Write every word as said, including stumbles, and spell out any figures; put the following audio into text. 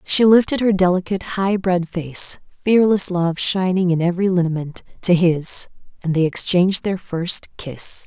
She lifted her delicate, high-bred face, fearless love shining in every lineament, to his, and they exchanged their first kiss.